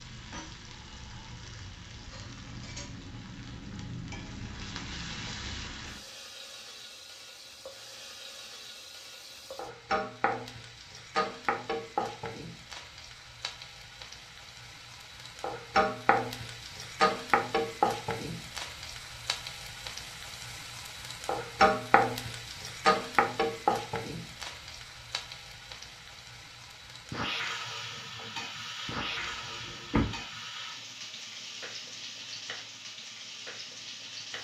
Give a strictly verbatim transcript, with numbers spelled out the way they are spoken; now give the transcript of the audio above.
(no speech)